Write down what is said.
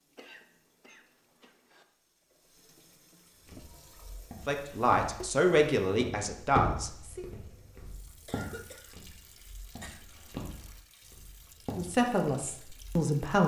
Reflect light so regularly as it does. Encephalus was empowered.